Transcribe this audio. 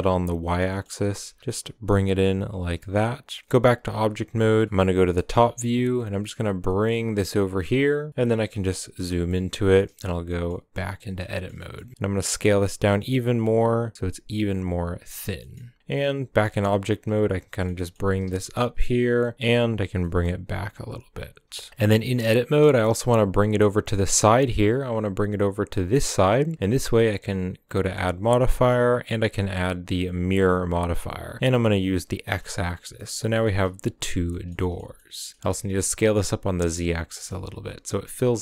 on the y-axis. Just bring it in like that. Go back to object mode. I'm going to go to the top view and I'm just going to bring this over here, and then I can just zoom into it and I'll go back into edit mode. And I'm going to scale this down even more so it's even more thin. And back in object mode, I can kind of just bring this up here and I can bring it back a little bit. And then in edit mode, I also want to bring it over to the side here. I want to bring it over to this side, and this way I can go to add modifier and I can add the mirror modifier, and I'm going to use the x-axis. So now we have the two doors. I also need to scale this up on the z-axis a little bit so it fills